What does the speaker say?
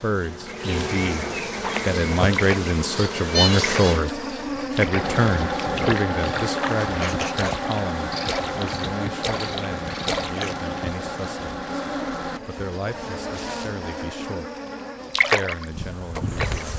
Birds, indeed, that had migrated in search of warmer shores, had returned, proving that this fragment of the fat colony was the only shred of land that could yield them any sustenance. But their life must necessarily be short. Share in the general enthusiasm.